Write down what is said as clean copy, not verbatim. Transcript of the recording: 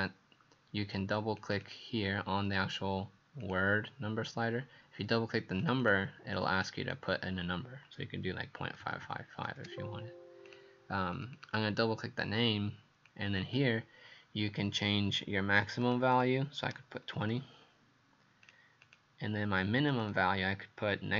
you can double click here on the actual word number slider. If you double click the number, it'll ask you to put in a number, so you can do like 0.555 if you wanted. I'm going to double click the name, and then here you can change your maximum value, so I could put 20, and then my minimum value I could put